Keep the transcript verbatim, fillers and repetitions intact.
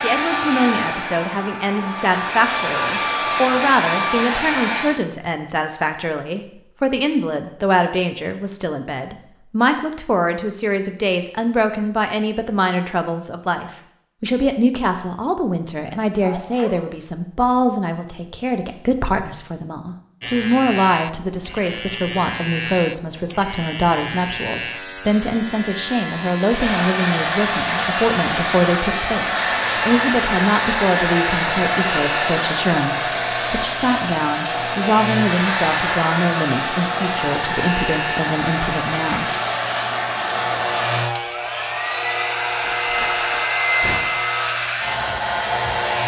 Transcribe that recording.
The Edward Snowden episode having ended satisfactorily, or rather, being apparently certain to end satisfactorily, for the invalid, though out of danger, was still in bed, Mike looked forward to a series of days unbroken by any but the minor troubles of life. "We shall be at Newcastle all the winter, and I dare say there will be some balls, and I will take care to get good partners for them all." She was more alive to the disgrace which her want of new clothes must reflect on her daughter's nuptials, than to any sense of shame at her eloping and living with Wickham a fortnight before they took place. Elizabeth had not before believed him quite equal to such assurance, but she sat down, resolving within herself to draw no limits in future to the impudence of an impudent man.